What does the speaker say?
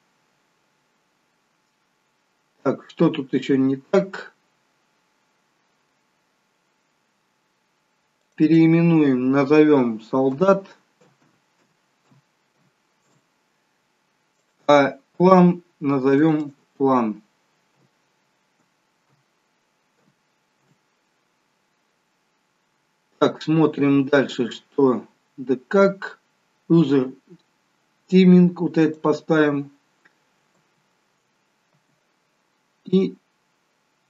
Так, что тут еще не так? Переименуем, назовем солдат. А план назовем план. Так, смотрим дальше, что да как. User Teaming, вот это поставим. И